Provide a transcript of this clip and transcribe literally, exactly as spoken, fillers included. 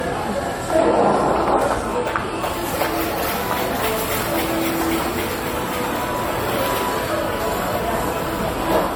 (no speech)